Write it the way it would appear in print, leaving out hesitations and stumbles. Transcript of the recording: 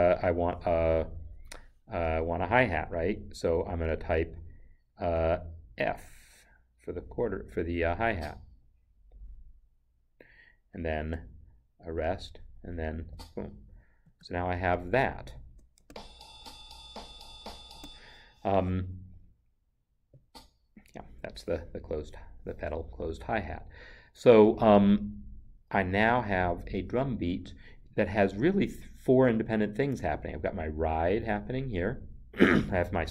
I want a hi-hat, right? So I'm going to type F for the hi-hat, and then a rest, and then boom. So now I have that. Yeah, that's the pedal closed hi-hat. So I now have a drum beat that has really 4 independent things happening. I've got my ride happening here. I have my